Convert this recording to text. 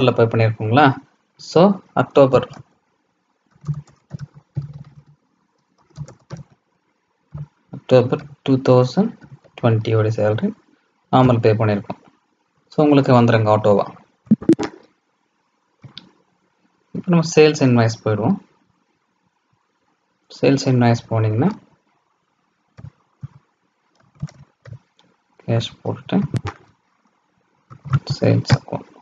By பண்ணியிருக்கோங்களா. So October October 2020 salary normal பே பண்ணியிருக்கோம். So உங்களுக்கு வந்துடுங்க ஆட்டோவா. இப்போ நம்ம சேல்ஸ் இன்வாய்ஸ் போயிடுவோம். சேல்ஸ் இன்வாய்ஸ் போனீங்கன்னா கேஷ் போட்டு சேல்ஸ் அக்கௌண்ட்